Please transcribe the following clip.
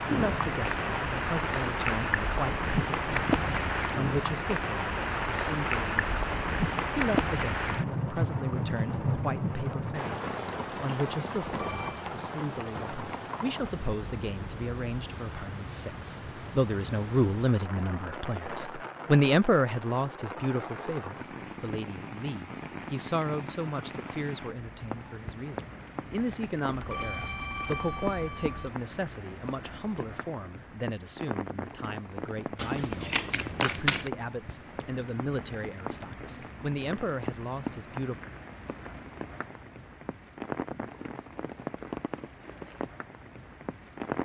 He left the guest book and presently returned with a white paper fan, on which a silken one with slim gold leaves. He left the guest book and presently returned with a white paper fan, on which a silken one was sleepily reposing. We shall suppose the game to be arranged for a party of 6, though there is no rule limiting the number of players. When the emperor had lost his beautiful favorite, the Lady Li, he sorrowed so much that fears were entertained for his reason. In this economical era, the kokwai takes of necessity a much humbler form than it assumed in the time of the great daimyo, the priestly abbots, and of the military aristocracy. When the emperor had lost his beautiful